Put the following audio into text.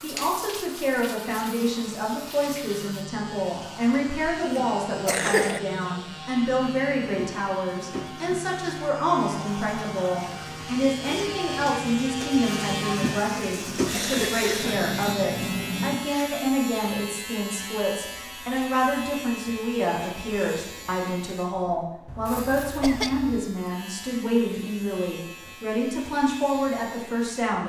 He also took care of the foundations of the cloisters in the temple, and repaired the walls that were fallen down, and built very great towers, and such as were almost impregnable. And if anything else in his kingdom had been neglected, he took great care of it. Again and again its skin splits, and a rather different Zoea appears, dived into the hull, while the boatswain and his men stood waiting eagerly, ready to plunge forward at the first sound